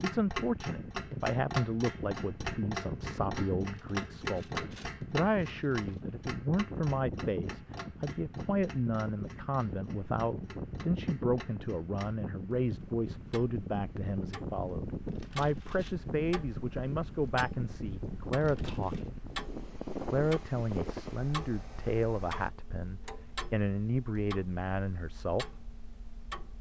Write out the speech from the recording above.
It's unfortunate if I happen to look like what would please some soppy old Greek sculptor, but I assure you that if it weren't for my face I'd be a quiet nun in the convent without—" Then she broke into a run, and her raised voice floated back to him as he followed. "My precious babies, which I must go back and see. Clara talking. Clara telling a slender tale of a hatpin and an inebriated man and herself.